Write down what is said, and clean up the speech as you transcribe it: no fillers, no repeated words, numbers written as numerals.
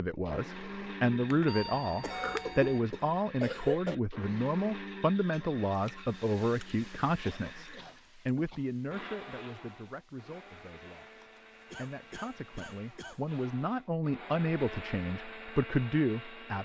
it was, and the root of it all, that it was all in accord with the normal, fundamental laws of over-acute consciousness, and with the inertia that was the direct result of those laws, and that consequently one was not only unable to change, but could do